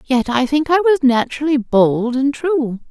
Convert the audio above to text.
Yet I think I was naturally bold and true.